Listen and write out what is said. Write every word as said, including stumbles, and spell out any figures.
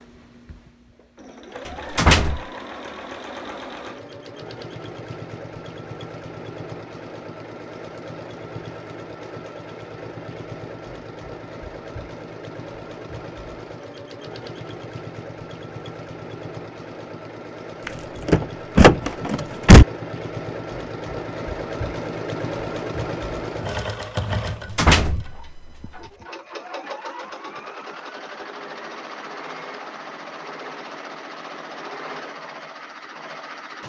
(no speech)